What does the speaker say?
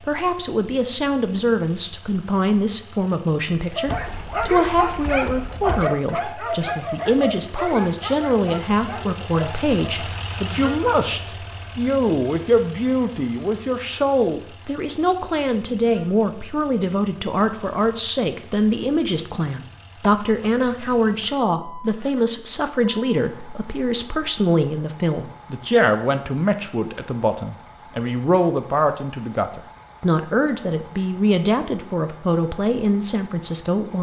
Perhaps it would be a sound observance to confine this form of motion picture to a half-reel or quarter-reel, just as the image's poem is generally a half or quarter page. But you must! You, with your beauty, with your soul. There is no clan today more purely devoted to art for art's sake than the Imagist clan. Dr. Anna Howard Shaw, the famous suffrage leader, appears personally in the film. The chair went to matchwood at the bottom, and we rolled apart into the gutter. Not urged that it be readapted for a photoplay in San Francisco or